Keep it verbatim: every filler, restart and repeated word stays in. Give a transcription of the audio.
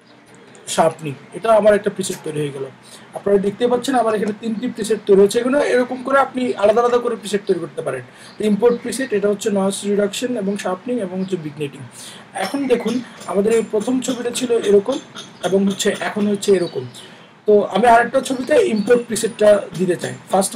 Sharpening. এটা আমার একটা প্রিসেট তৈরি হয়ে গেল। আপনারা দেখতে পাচ্ছেন আমার এখানে তিনটি প্রিসেট তৈরি হচ্ছে। এগুলো এরকম করে আপনি আলাদা আলাদা করে প্রিসেট তৈরি করতে পারেন। তো ইম্পোর্ট প্রিসেট, এটা হচ্ছে নয়েজ রিডাকশন এবং শার্পনিং এবং হচ্ছে বিগনেটিং। এখন দেখুন আমাদের এই প্রথম ছবিটা ছিল এরকম এবং হচ্ছে এখন হচ্ছে এরকম। তো আমি আরেকটা ছবিতে ইম্পোর্ট প্রিসেটটা দিতে চাই। ফার্স্ট